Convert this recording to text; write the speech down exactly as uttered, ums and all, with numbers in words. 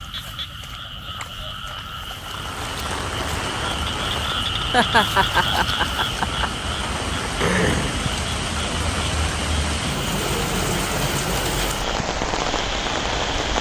(no speech)